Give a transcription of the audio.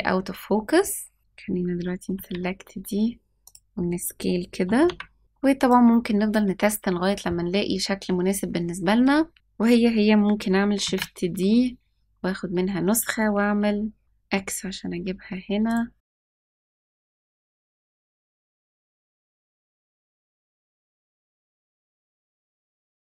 اوت اوف فوكس. خلينا دلوقتي نسلكت دي ونسكيل كده، وطبعا ممكن نفضل نتست لغايه لما نلاقي شكل مناسب بالنسبه لنا. وهي ممكن اعمل شيفت دي واخد منها نسخه واعمل اكس عشان اجيبها هنا.